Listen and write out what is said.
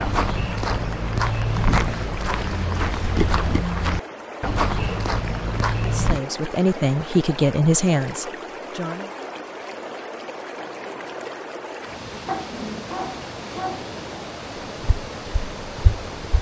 Slaves with anything he could get in his hands. John